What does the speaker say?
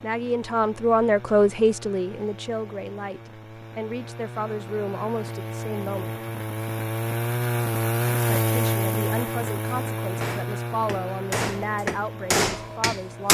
Maggie and Tom threw on their clothes hastily in the chill gray light and reached their father's room almost at the same moment. The expectation of the unpleasant consequences that must follow on this mad outbreak of his father's